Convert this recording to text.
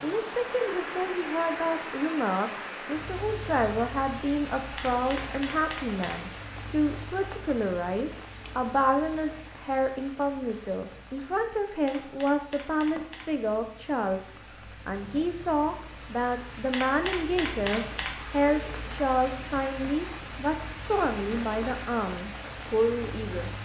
In a second before he had remarked, Mr. Hoopdriver had been a proud and happy man. To particularize, a baronet's heir incognito. In front of him was the pallid figure of Charles, and he saw that the man in gaiters held Charles kindly but firmly by the arm. "Poor little Eagle!"